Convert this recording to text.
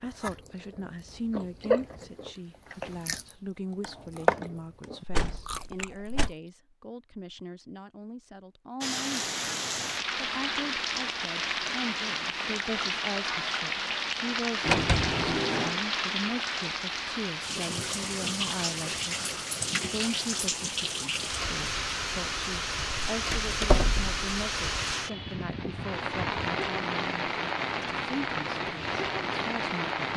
"I thought I should not have seen you again," said she at last, looking wistfully in Margaret's face. In the early days, gold commissioners not only settled all matters, but acted as judge and jury. So Betty's eyes were shut. She was with a mixture of tears running heavy on her eyelashes. "Don't keep us a secret," thought she, as the recollection of the message sent the night before flooded her mind. To think, I suppose, as far as Margaret